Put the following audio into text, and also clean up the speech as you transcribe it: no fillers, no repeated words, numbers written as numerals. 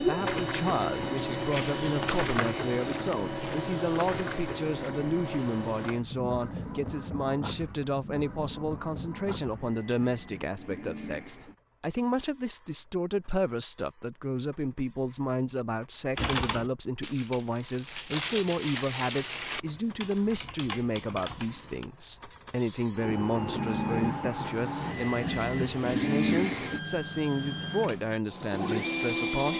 Perhaps a child which is brought up in a proper nursery of its own and sees a lot of pictures of the new human body and so on, gets its mind shifted off any possible concentration upon the domestic aspect of sex. I think much of this distorted perverse stuff that grows up in people's minds about sex and develops into evil vices and still more evil habits is due to the mystery we make about these things. Anything very monstrous or incestuous in my childish imaginations, such things as Freud I understand may stress upon,